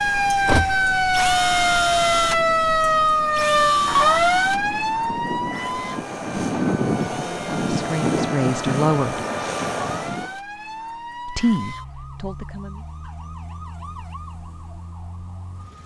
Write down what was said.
Screams raised or lowered. Teen told the come